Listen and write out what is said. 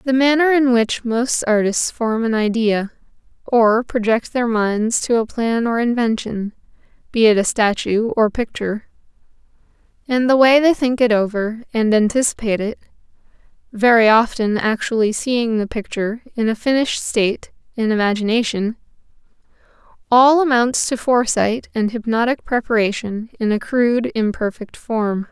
The manner in which most artists form an idea, or project their minds to a plan or invention, be it a statue or picture, and the way they think it over and anticipate it, very often actually seeing the picture in a finished state in imagination, all amounts to foresight and hypnotic preparation in a crude, imperfect form.